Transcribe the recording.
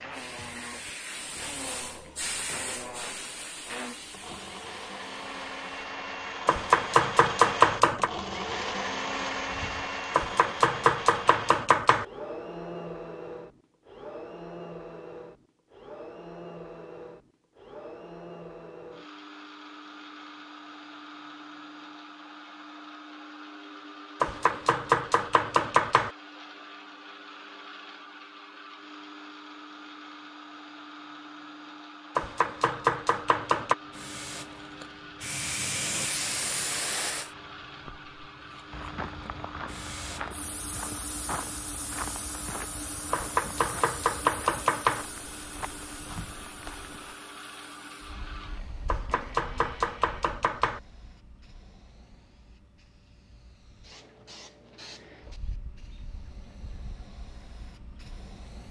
(no speech)